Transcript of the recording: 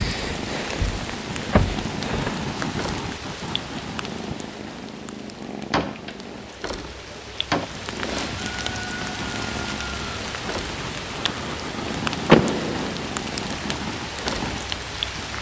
(no speech)